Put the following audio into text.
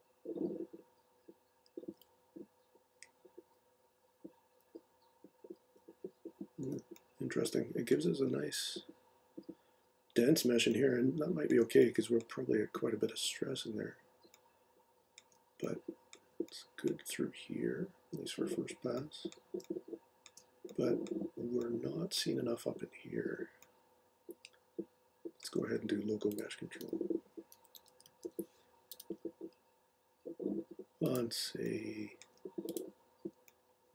Interesting. It gives us a nice dense mesh in here, and that might be okay because we're probably at quite a bit of stress in there. But it's good through here, at least for first pass. But we're not seeing enough up in here. Let's go ahead and do local mesh control. On say